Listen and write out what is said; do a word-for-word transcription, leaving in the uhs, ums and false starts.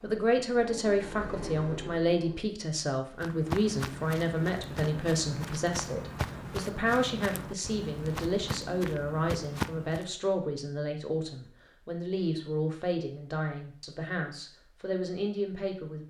But the great hereditary faculty on which my lady piqued herself, and with reason, for I never met with any person who possessed it, was the power she had of perceiving the delicious odour arising from a bed of strawberries in the late autumn, when the leaves were all fading and dying of the house, for there was an Indian paper with